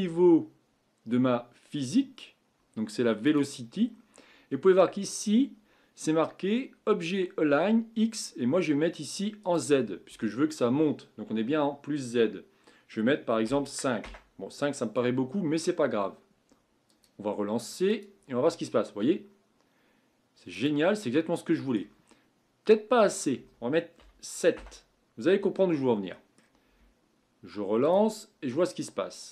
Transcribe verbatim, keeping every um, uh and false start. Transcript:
niveau de ma physique, donc c'est la velocity. Et vous pouvez voir qu'ici, c'est marqué objet align X, et moi je vais mettre ici en Z, puisque je veux que ça monte. Donc on est bien en plus Z. Je vais mettre par exemple cinq. Bon, cinq ça me paraît beaucoup, mais c'est pas grave. On va relancer, et on va voir ce qui se passe, vous voyez? C'est génial, c'est exactement ce que je voulais. Peut-être pas assez, on va mettre sept. Vous allez comprendre où je veux en venir. Je relance, et je vois ce qui se passe.